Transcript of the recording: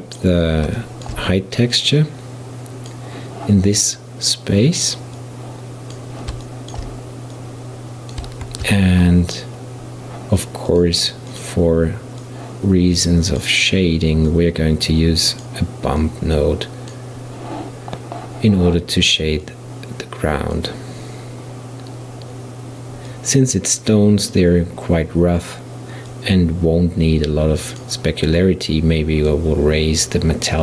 the height texture in this space, and of course for reasons of shading we're going to use a bump node in order to shade the ground. Since it's stones, they're quite rough and won't need a lot of specularity. Maybe we will raise the metallic